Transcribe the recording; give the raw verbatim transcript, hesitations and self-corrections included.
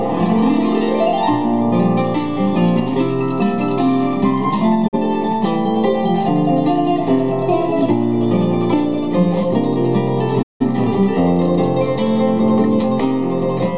(no speech)